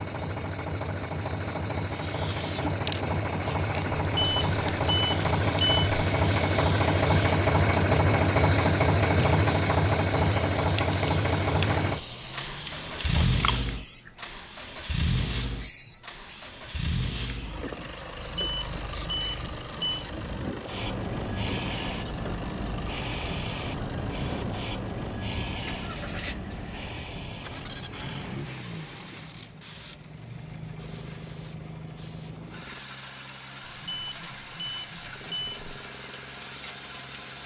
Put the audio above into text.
(no speech)